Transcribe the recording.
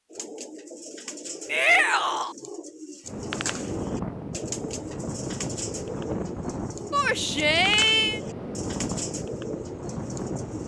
For shame.